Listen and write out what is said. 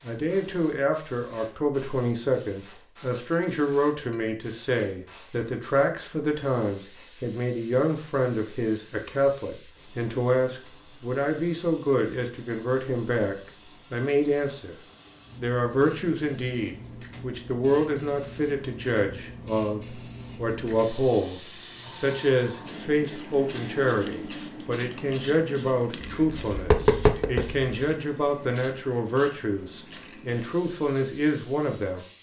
A day or two after October 22nd, a stranger wrote to me to say that the Tracts for the Times had made a young friend of his a Catholic, and to ask, would I be so good as to convert him back? I made answer, there are virtues indeed which the world is not fitted to judge of or to uphold, such as faith, hope, and charity; but it can judge about truthfulness. It can judge about the natural virtues, and truthfulness is one of them.